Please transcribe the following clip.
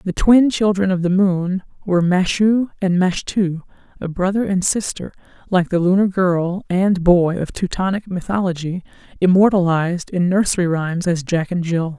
The twin children of the moon were Mashu and Mashtu, a brother and sister, like the lunar girl and boy of Teutonic mythology, immortalized in nursery rhymes as Jack and Jill.